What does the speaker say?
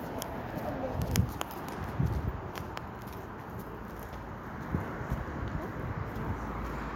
(no speech)